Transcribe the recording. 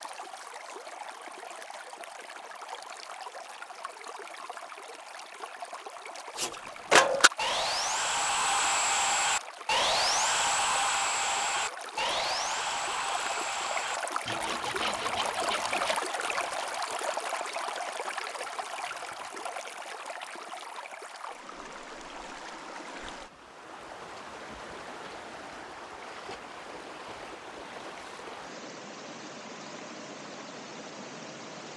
(no speech)